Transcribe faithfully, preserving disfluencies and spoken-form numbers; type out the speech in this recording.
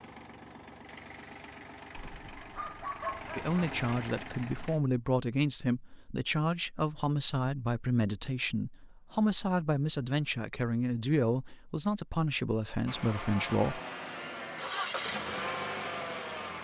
The only charge that could be formally brought against him, the charge of homicide by premeditation. Homicide by misadventure occurring in a duel was not a punishable offense by the French law.